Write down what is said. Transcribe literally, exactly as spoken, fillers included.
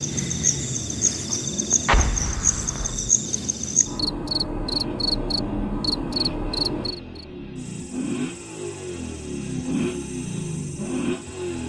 (no speech)